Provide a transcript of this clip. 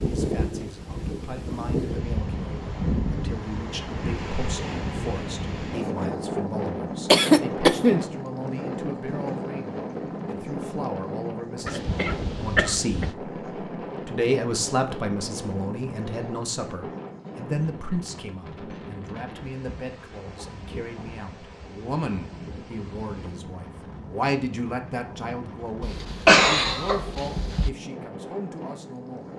These fancies occupied the mind of the Milky until we reached a big post forest 8 miles from Bolivar's. They pitched Mr. Maloney into a barrel of rainwater and threw flour all over Mississippi. I want to see. Today I was slapped by Mrs. Maloney and had no supper. And then the prince came up and wrapped me in the bedclothes and carried me out. Woman, he roared at his wife, why did you let that child go away? It's your fault if she comes home to us no more.